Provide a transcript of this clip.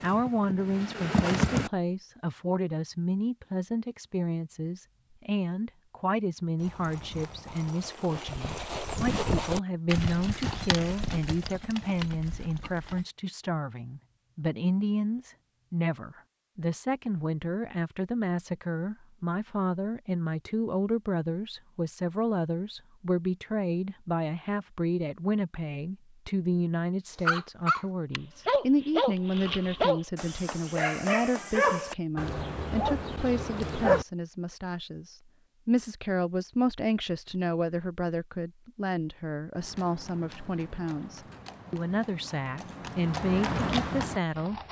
Our wanderings from place to place afforded us many pleasant experiences and quite as many hardships and misfortunes. White people have been known to kill and eat their companions in preference to starving, but Indians never. The second winter after the massacre, my father and my 2 older brothers, with several others, were betrayed by a half-breed at Winnipeg to the United States authorities. In the evening, when the dinner things had been taken away, a matter of business came up and took the place of the prince and his mustaches. Mrs. Carroll was most anxious to know whether her brother could lend her a small sum of £20. To another sack, and made to keep the saddle